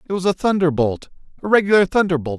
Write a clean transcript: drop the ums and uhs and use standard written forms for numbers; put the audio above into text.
It was a thunderbolt, a regular thunderbolt.